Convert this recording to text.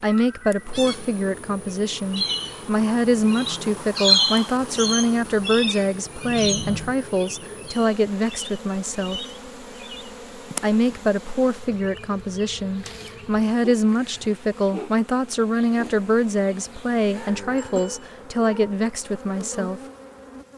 I make but a poor figure at composition. My head is much too fickle. My thoughts are running after birds' eggs, play, and trifles, till I get vexed with myself. I make but a poor figure at composition. My head is much too fickle. My thoughts are running after birds' eggs, play, and trifles, till I get vexed with myself.